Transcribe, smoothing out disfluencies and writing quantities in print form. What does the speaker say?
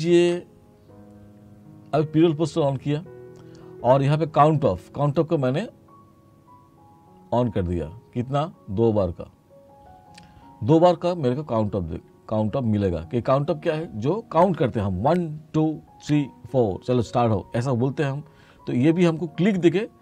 ये अब period poster on किया और यहाँ पे काउंट ऑफ को मैंने ऑन कर दिया। कितना? 2 बार का। 2 बार का मेरे को काउंट ऑफ मिलेगा। कि काउंट ऑफ क्या है? जो काउंट करते हैं हम 1 2 3 4 चलो स्टार्ट हो ऐसा बोलते हैं हम। तो ये भी हमको क्लिक देके